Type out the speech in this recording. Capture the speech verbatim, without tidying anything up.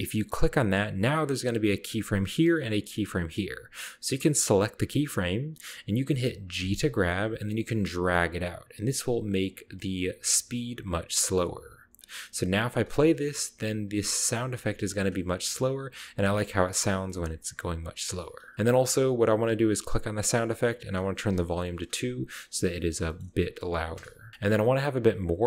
If you click on that, now there's going to be a keyframe here and a keyframe here. So you can select the keyframe and you can hit G to grab, and then you can drag it out. And this will make the speed much slower. So now if I play this, then this sound effect is going to be much slower, and I like how it sounds when it's going much slower. And then also what I want to do is click on the sound effect, and I want to turn the volume to two so that it is a bit louder. And then I want to have a bit more